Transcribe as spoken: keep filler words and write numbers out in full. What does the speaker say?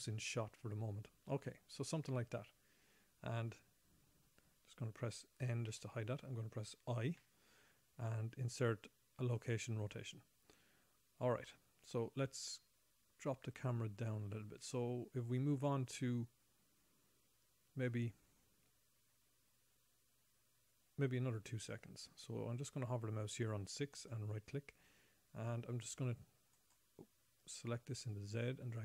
in shot for the moment. Okay, so something like that. And just going to press N just to hide that. I'm going to press I and insert a location rotation. All right, so let's drop the camera down a little bit. So if we move on to maybe maybe another two seconds. So I'm just going to hover the mouse here on six and right click, and I'm just going to select this in the Z and drag